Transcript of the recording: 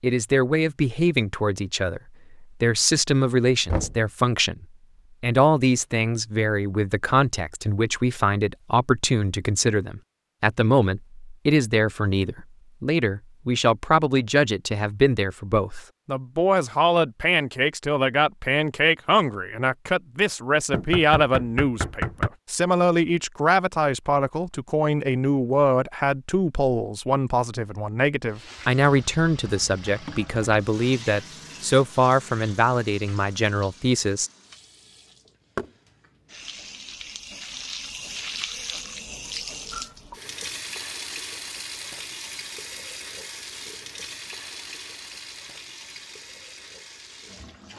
It is their way of behaving towards each other, their system of relations, their function. And all these things vary with the context in which we find it opportune to consider them. At the moment, it is there for neither. Later, we shall probably judge it to have been there for both. The boys hollered pancakes till they got pancake hungry, and I cut this recipe out of a newspaper. Similarly, each gravitized particle, to coin a new word, had 2 poles, one positive and one negative. I now return to the subject because I believe that, so far from invalidating my general thesis,